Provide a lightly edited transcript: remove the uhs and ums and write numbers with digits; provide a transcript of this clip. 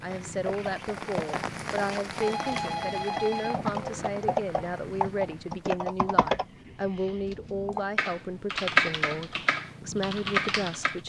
I have said all that before, but I have been thinking that it would do no harm to say it again now that we are ready to begin the new life, and will need all thy help and protection, Lord. Smattered with the dust which